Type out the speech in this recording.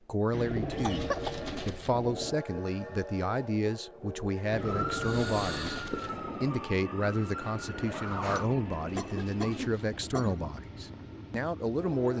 Corollary 2. It follows, secondly, that the ideas which we have of external bodies indicate rather the constitution of our own body than the nature of external bodies. Now, a little more than